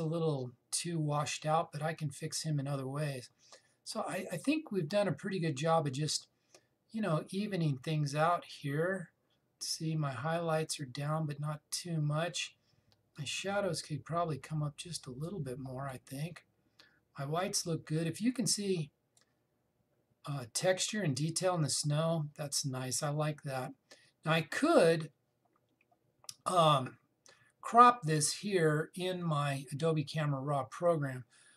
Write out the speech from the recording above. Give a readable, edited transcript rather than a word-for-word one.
a little too washed out, but I can fix him in other ways. So I think we've done a pretty good job of just, you know, evening things out here. See, my highlights are down, but not too much. My shadows could probably come up just a little bit more, I think. My whites look good. If you can see texture and detail in the snow, that's nice. I like that. Now I could crop this here in my Adobe Camera Raw program,